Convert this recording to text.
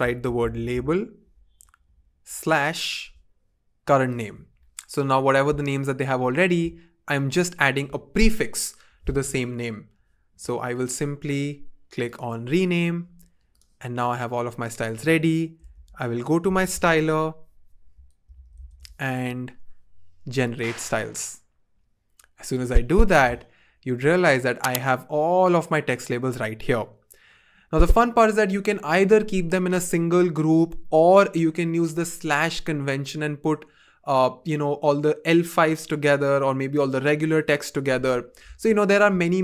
write the word label / current name. So now whatever the names that they have already, I'm just adding a prefix to the same name. So I will simply click on rename, and now I have all of my styles ready. I will go to my styler and generate styles. As soon as I do that, you'd realize that I have all of my text labels right here. Now the fun part is that you can either keep them in a single group, or you can use the / convention and put all the L5s together, or maybe all the regular text together. So there are many